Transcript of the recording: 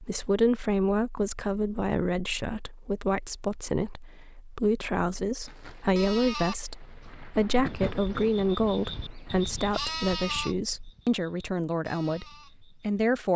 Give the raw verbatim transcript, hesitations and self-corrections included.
This wooden framework was covered by a red shirt with white spots in it, blue trousers, a yellow vest, a jacket of green and gold, and stout leather shoes. "Danger," returned Lord Elmwood, "and therefore